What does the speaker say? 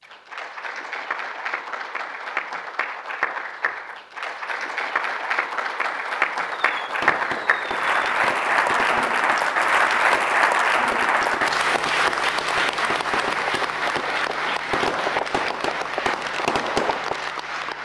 (no speech)